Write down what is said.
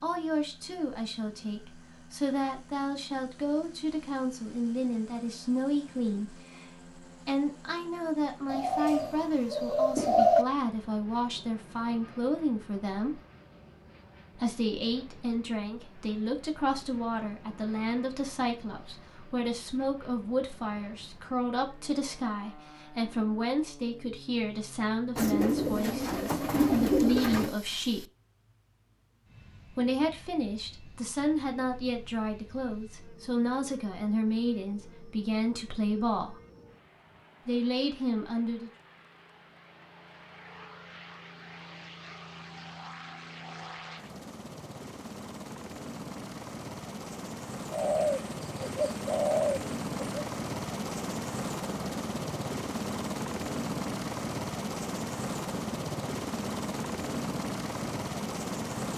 All yours too I shall take, so that thou shalt go to the council in linen that is snowy clean. And I know that my 5 brothers will also be glad if I wash their fine clothing for them." As they ate and drank, they looked across the water at the land of the Cyclops, where the smoke of wood fires curled up to the sky, and from whence they could hear the sound of men's voices and the bleating of sheep. When they had finished, the sun had not yet dried the clothes, so Nausicaa and her maidens began to play ball. They laid him under the